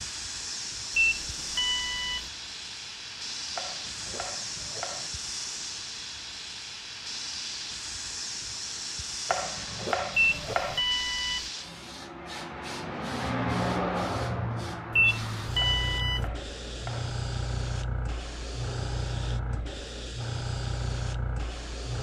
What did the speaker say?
(no speech)